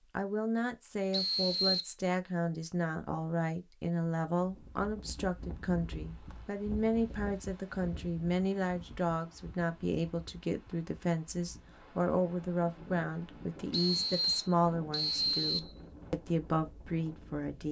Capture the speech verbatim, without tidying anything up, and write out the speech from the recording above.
I will not say a full-blood staghound is not all right in a level, unobstructed country, but in many parts of the country many large dogs would not be able to get through the fences or over the rough ground with the ease that the smaller ones do. Get the above breed for a deal.